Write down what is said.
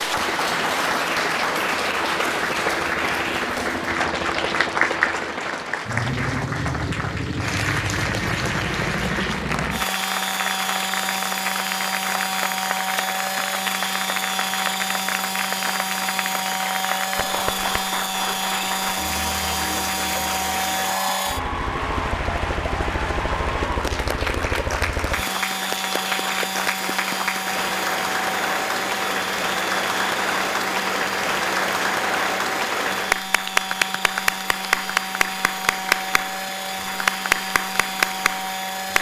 (no speech)